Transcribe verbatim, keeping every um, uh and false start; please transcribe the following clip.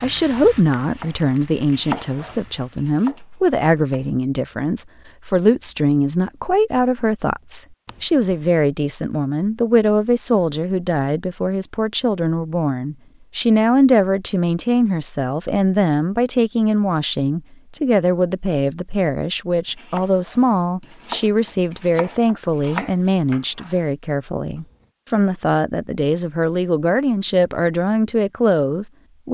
"I should hope not," returns the ancient toast of Cheltenham, with aggravating indifference, for lute-string is not quite out of her thoughts. She was a very decent woman, the widow of a soldier who died before his poor children were born. She now endeavoured to maintain herself and them by taking in washing, together with the pay of the parish, which, although small, she received very thankfully and managed very carefully. From the thought that the days of her legal guardianship are drawing to a close,